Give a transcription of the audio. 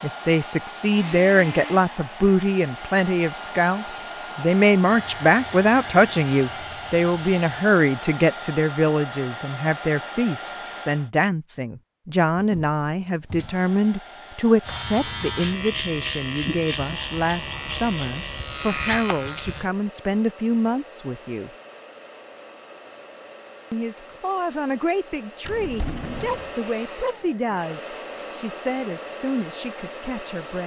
If they succeed there and get lots of booty and plenty of scalps, they may march back without touching you. They will be in a hurry to get to their villages and have their feasts and dancing. John and I have determined to accept the invitation you gave us last summer for Harold to come and spend a few months with you. His claws on a great big tree, just the way Pussy does, she said as soon as she could catch her breath.